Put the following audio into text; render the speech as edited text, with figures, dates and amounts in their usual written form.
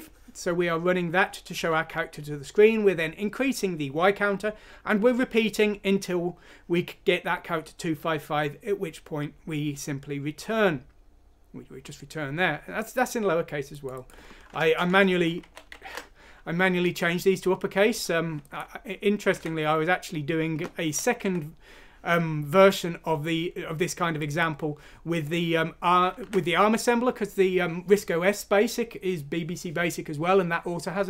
So we are running that to show our character to the screen. We're then increasing the Y counter, and we're repeating until we get that character 255, at which point we simply return. We just return there. That's in lowercase as well. I manually changed these to uppercase. Interestingly, I was actually doing a second version of this kind of example with the ARM assembler, because the RISC-OS Basic is BBC Basic as well, and that also has